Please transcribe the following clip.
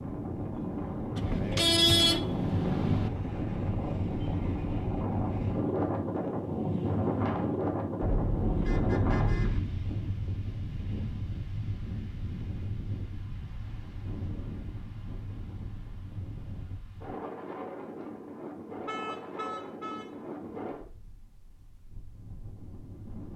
(no speech)